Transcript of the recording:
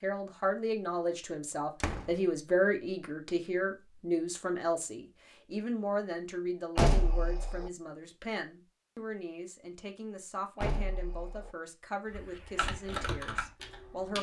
Harold hardly acknowledged to himself that he was very eager to hear news from Elsie, even more than to read the loving words from his mother's pen. To her knees, and taking the soft white hand in both of hers, covered it with kisses and tears, while her